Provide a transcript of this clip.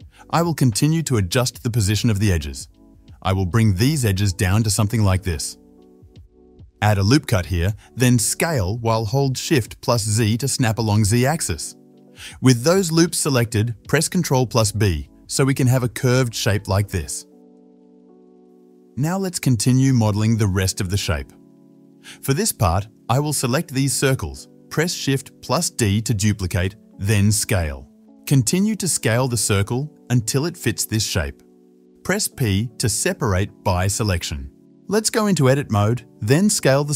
I will continue to adjust the position of the edges. I will bring these edges down to something like this. Add a loop cut here, then scale while hold Shift plus Z to snap along Z-axis. With those loops selected, press Ctrl plus B so we can have a curved shape like this. Now let's continue modeling the rest of the shape. For this part, I will select these circles, press Shift plus D to duplicate, then scale. Continue to scale the circle until it fits this shape. Press P to separate by selection. Let's go into edit mode, then scale the